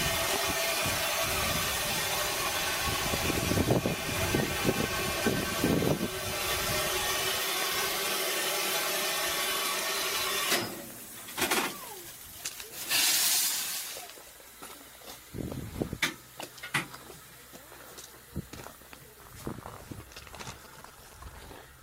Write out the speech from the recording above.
(no speech)